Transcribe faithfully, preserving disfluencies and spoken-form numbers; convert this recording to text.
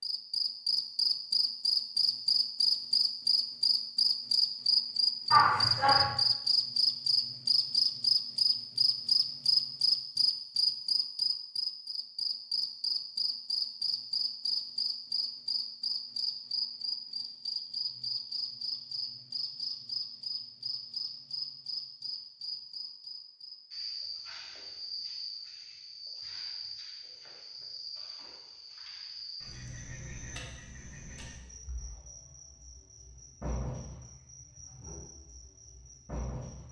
(no speech)